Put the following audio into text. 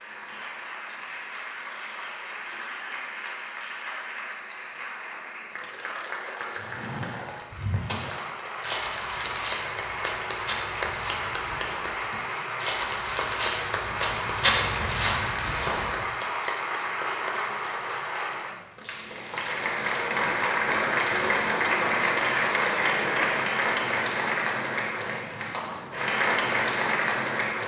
(no speech)